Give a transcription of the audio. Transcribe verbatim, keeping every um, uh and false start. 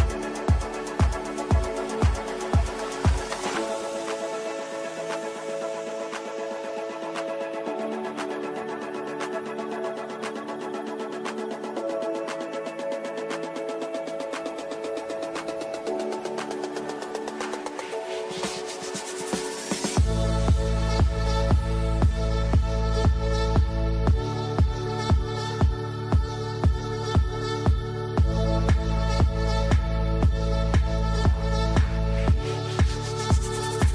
(no speech)